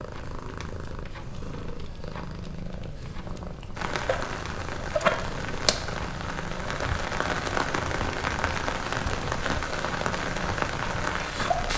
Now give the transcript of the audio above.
(no speech)